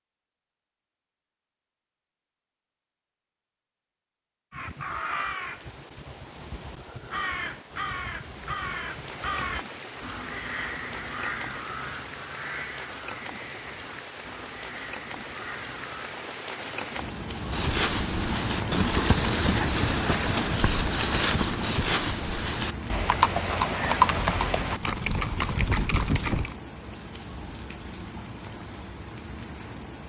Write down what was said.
(no speech)